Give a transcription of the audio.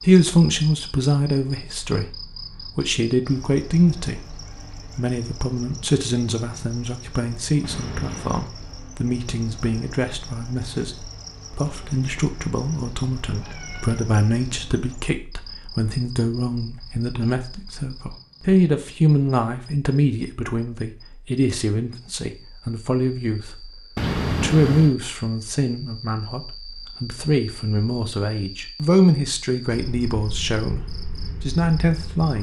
Thea's function was to preside over history, which she did with great dignity. Many of the prominent citizens of Athens occupying seats on the platform, the meetings being addressed by Messrs. Soft, indestructible automaton, bred by nature to be kicked when things go wrong in the domestic circle. A period of human life intermediate between the idiocy of infancy and the folly of youth, 2 removes from the sin of manhood, and 3 from remorse of age. Roman history great Libor's shown. It is 9/10 line.